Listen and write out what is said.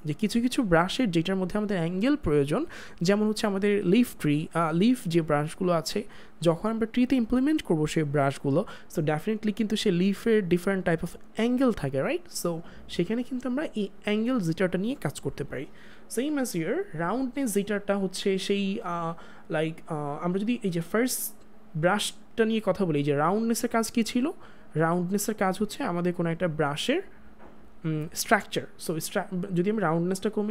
যে কিছু কিছু ব্রাশের যেটার মধ্যে আমাদের অ্যাঙ্গেল প্রয়োজন, যেমন হচ্ছে আমাদের লিফ যে ব্রাশগুলো আছে যখন আমরা ট্রিতে ইমপ্লিমেন্ট করবো সেই ব্রাশগুলো, সো ডেফিনেটলি কিন্তু সে লিফের ডিফারেন্ট টাইপ অফ অ্যাঙ্গেল থাকে, রাইট? সো সেখানে কিন্তু আমরা এই অ্যাঙ্গেল জিটারটা নিয়ে কাজ করতে পারি। সেম অ্যাজ ইয়ার রাউন্ডনেস জিটারটা হচ্ছে সেই লাইক আমরা যদি এই যে ফার্স্ট ব্রাশটা নিয়ে কথা বলি, যে রাউন্ডনেসের কাজ কী ছিল? রাউন্ডনেসের কাজ হচ্ছে আমাদের কোনো একটা ব্রাশের স্ট্রাকচার। সো যদি আমি রাউন্ডনেসটা কমি